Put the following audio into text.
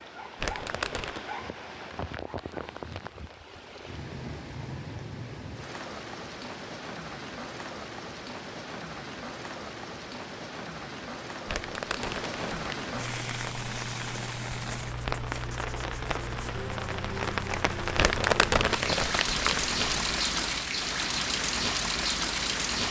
(no speech)